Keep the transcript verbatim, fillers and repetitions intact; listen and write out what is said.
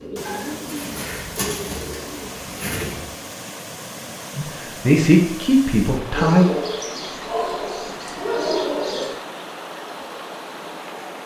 They seek to keep people tied